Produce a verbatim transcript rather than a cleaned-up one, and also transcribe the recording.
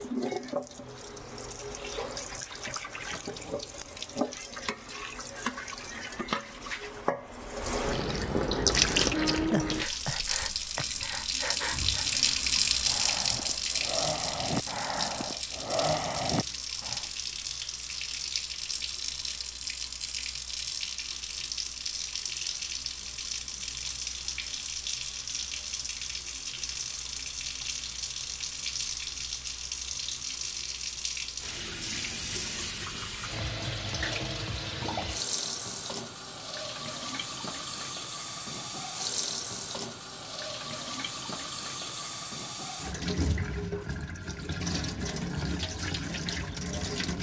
(no speech)